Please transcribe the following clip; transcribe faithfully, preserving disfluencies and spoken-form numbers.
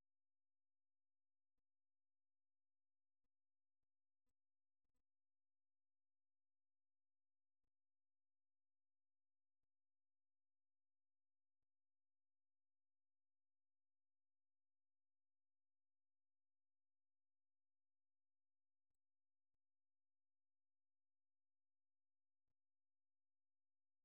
(no speech)